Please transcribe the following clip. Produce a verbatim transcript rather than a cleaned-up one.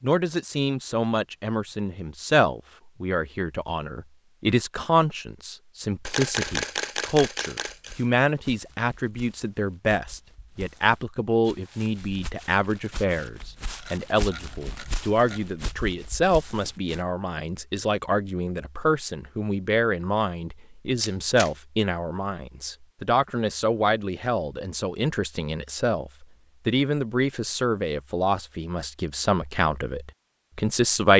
Nor does it seem so much Emerson himself we are here to honor. It is conscience, simplicity, culture, humanity's attributes at their best, yet applicable, if need be, to average affairs, and eligible. To argue that the tree itself must be in our minds is like arguing that a person whom we bear in mind is himself in our minds. The doctrine is so widely held and so interesting in itself that even the briefest survey of philosophy must give some account of it. It consists of